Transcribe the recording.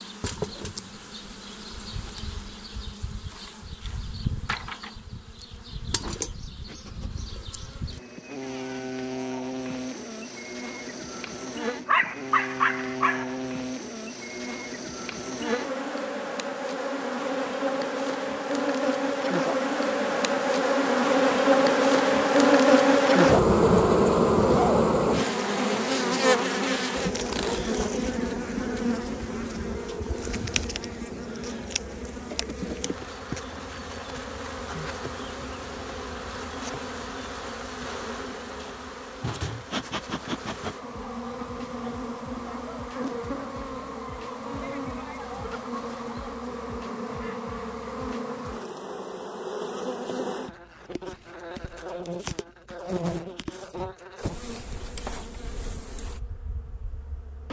(no speech)